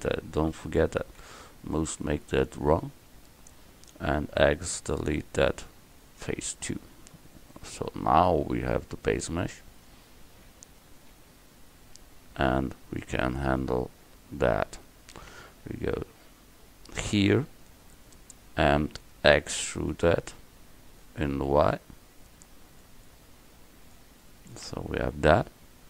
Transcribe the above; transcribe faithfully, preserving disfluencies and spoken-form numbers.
that. Don't forget that. Most make that wrong. And X delete that phase two. So now we have the base mesh, and we can handle that. We go here and extrude that in the Y. So we have that.